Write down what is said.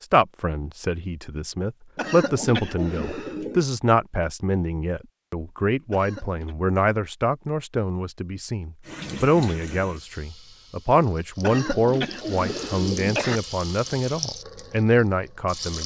"Stop, friend," said he to the smith. "Let the simpleton go. This is not past mending yet." A great wide plain, where neither stock nor stone was to be seen, but only a gallows tree, upon which one poor wight hung dancing upon nothing at all, and their knight caught them again.